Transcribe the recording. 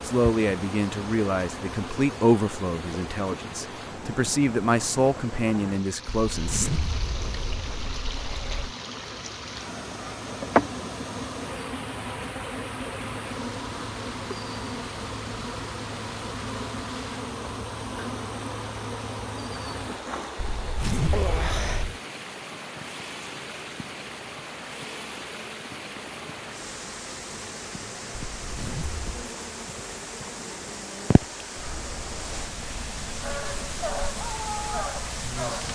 Slowly I began to realize the complete overflow of his intelligence, to perceive that my sole companion in this close and